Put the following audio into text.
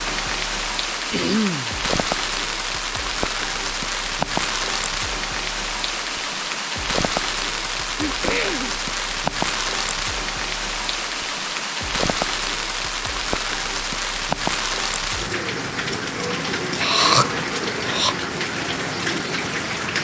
(no speech)